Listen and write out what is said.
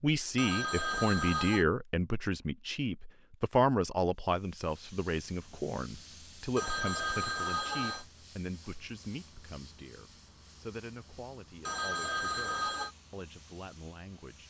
We see, if corn be dear and butcher's meat cheap, the farmers all apply themselves to the raising of corn, till it becomes plentiful and cheap, and then butcher's meat becomes dear, so that inequality is always preserved. Knowledge of the Latin language